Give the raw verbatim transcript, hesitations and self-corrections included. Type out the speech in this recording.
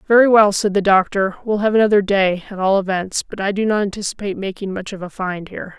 "Very well," said the doctor. "We'll have another day, at all events, but I do not anticipate making much of a find here."